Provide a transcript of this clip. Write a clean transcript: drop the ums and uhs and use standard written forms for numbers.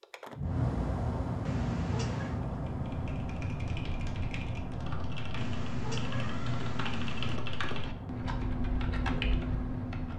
(no speech)